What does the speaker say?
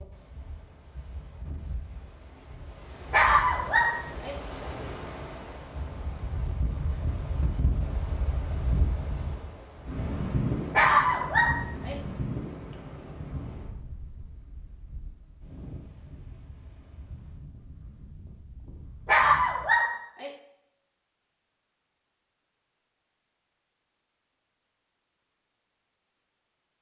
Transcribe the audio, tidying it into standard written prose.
Ay, ay, ay.